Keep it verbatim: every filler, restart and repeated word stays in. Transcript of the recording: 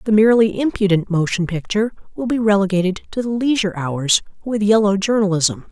The merely impudent motion picture will be relegated to the leisure hours with yellow journalism.